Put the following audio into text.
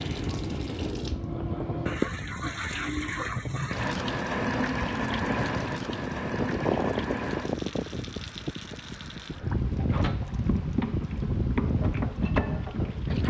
(no speech)